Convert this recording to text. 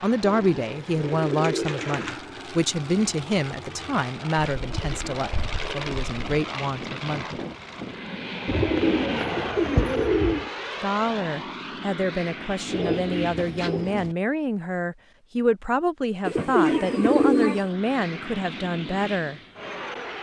On the Derby day, he had won a large sum of money, which had been to him at the time a matter of intense delight, for he was in great want of money. Scholar. Had there been a question of any other young man marrying her, he would probably have thought that no other young man could have done better.